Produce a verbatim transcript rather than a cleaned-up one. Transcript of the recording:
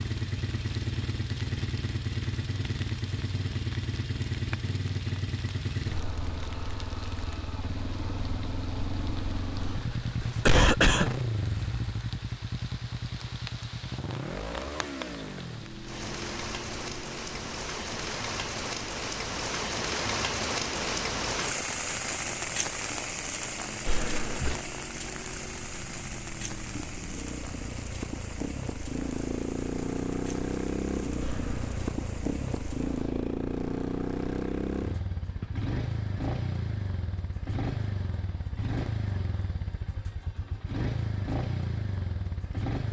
(no speech)